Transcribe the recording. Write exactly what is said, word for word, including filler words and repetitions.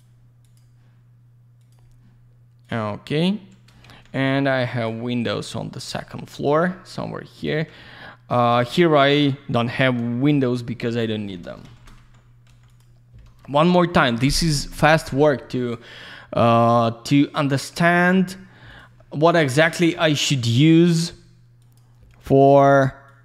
Okay, and I have windows on the second floor, somewhere here. Uh, here I don't have windows because I don't need them. One more time, this is fast work to, uh, to understand what exactly I should use for